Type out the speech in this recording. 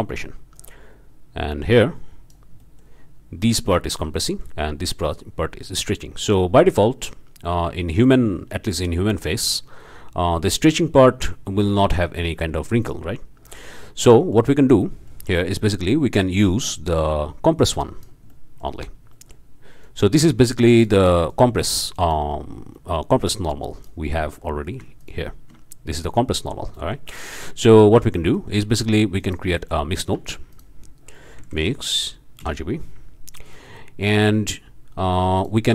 compression. And here this part is compressing and this part is stretching. So by default, in human, at least in human face, the stretching part will not have any kind of wrinkle, right? So what we can do here is basically we can use the compress one only. So this is basically the compress normal we have already here. This is the compress normal. All right, so what we can do is basically we can create a mix node, mix RGB, and we can